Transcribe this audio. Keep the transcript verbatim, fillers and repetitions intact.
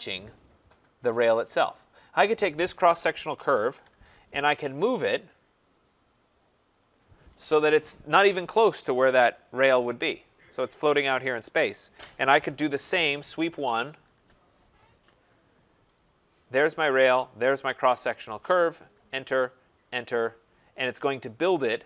the rail itself. I could take this cross-sectional curve and I can move it so that it's not even close to where that rail would be. So it's floating out here in space. And I could do the same, sweep one. There's my rail, there's my cross-sectional curve, enter, enter, and it's going to build it